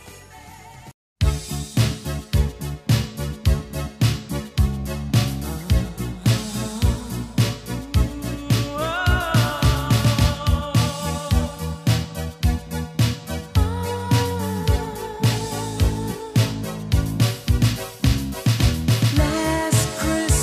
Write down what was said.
(no speech)